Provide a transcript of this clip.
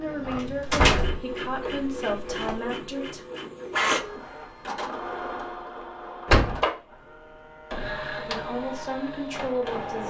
The remainder of the night he caught himself time after of an almost uncontrollable desire